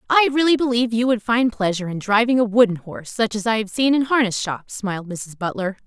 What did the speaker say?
I really believe you would find pleasure in driving a wooden horse such as I have seen in harness shops, smiled Mrs. Butler.